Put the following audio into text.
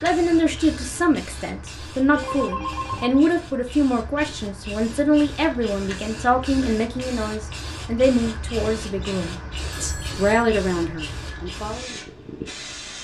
Levin understood to some extent, but not fully, and would have put a few more questions when suddenly everyone began talking and making a noise, and they moved towards the big room. Rallied around her. You follow?